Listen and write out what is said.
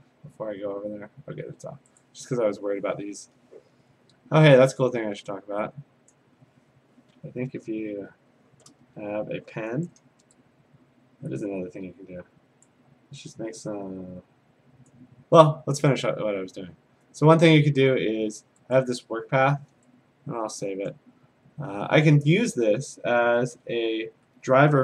before I go over there. Okay, that's all. Just because I was worried about these. Okay, that's a cool thing I should talk about. I think if you have a pen, that is another thing you can do. Let's just make some... Well, let's finish up what I was doing. So one thing you could do is have this work path, and I'll save it. I can use this as a driver